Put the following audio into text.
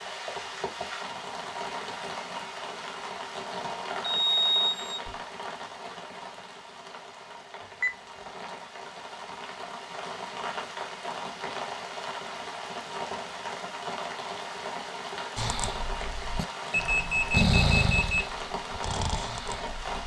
(no speech)